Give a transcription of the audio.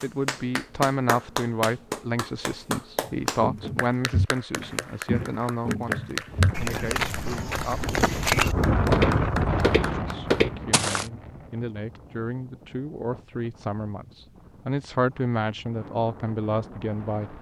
It would be time enough to invite Leng's assistance, he thought, when Mrs. Bensusan, as yet an unknown quantity, communicates up in the lake during the 2 or 3 summer months. And it's hard to imagine that all can be lost again by